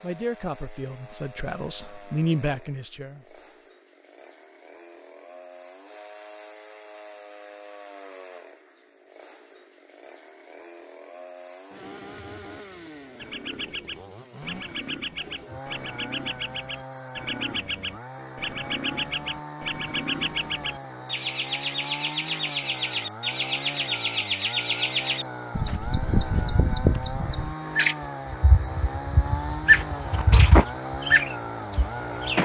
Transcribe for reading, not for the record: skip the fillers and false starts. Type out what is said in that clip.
"My dear Copperfield," said Traddles, leaning back in his chair,